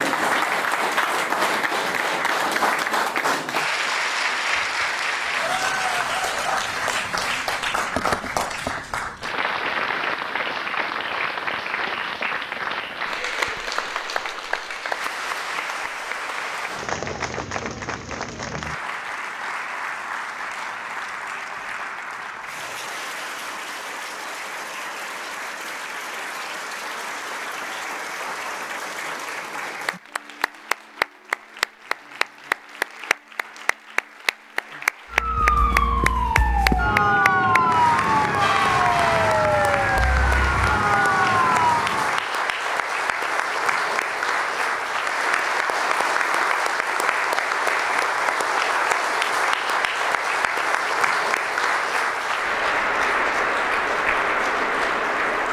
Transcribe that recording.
(no speech)